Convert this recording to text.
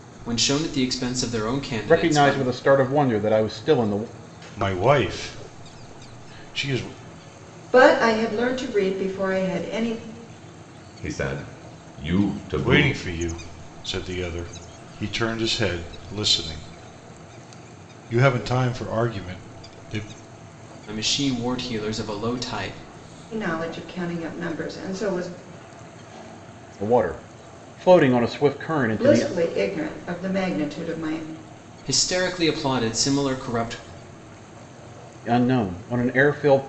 when shown at the expense of their own candidates. Recognized with a start of wonder that I was still in the... My wife. She is... But I had learned to read before I had any... He said, "You to boot." "Waiting for you," said the other. He turned his head, listening. "You haven't time for argument. A machine ward healers of a low type. Knowledge of counting up numbers, and so was... The water, floating on a swift current into blissfully ignorant of the magnitude of my... Hysterically applauded similar corrupt... Unknown, on an air-filled...